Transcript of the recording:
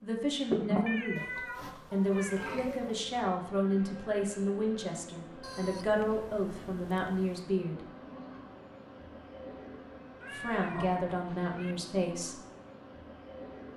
The fisherman never moved, and there was the click of a shell thrown into place in the Winchester, and a guttural oath from the mountaineer's beard. A frown gathered on the mountaineer's face.